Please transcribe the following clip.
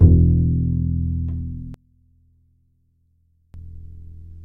(no speech)